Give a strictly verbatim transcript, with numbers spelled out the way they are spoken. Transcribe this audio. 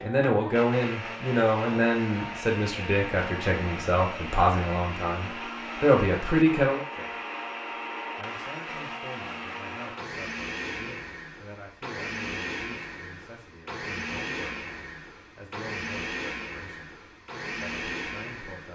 And then it will go in, you know, and then, said Mister Dick after checking himself and pausing a long time, there'll be a pretty kettle of fish. I am sorry to inform you that my health is suffering severely, and that I fear I may be reduced to the necessity of doing both work, as the only mode of respiration, that of being frank or